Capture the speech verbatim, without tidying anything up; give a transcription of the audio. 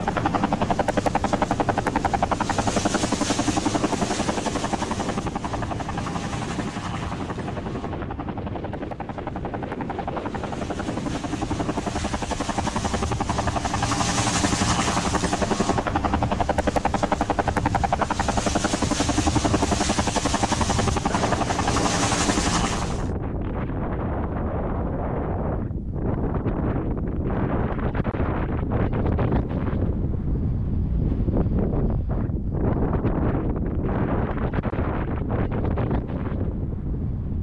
(no speech)